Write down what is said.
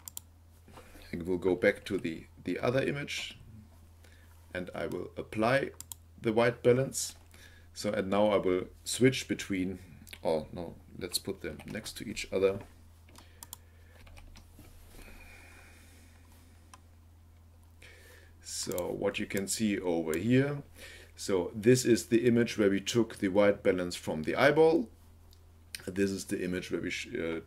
I will go back to the other image and I will apply the white balance. So, and now I will switch between, oh no, let's put them next to each other. So what you can see over here, so this is the image where we took the white balance from the eyeball. This is the image where we